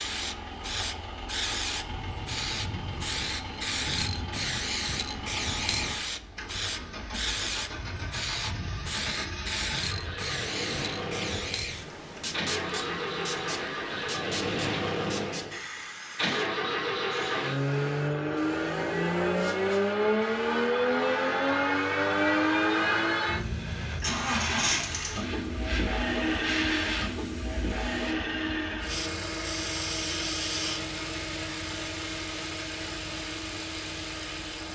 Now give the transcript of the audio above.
(no speech)